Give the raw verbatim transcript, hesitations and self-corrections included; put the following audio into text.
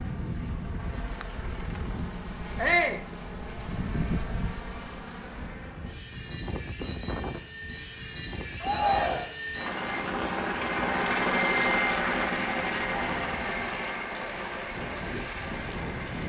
Hey!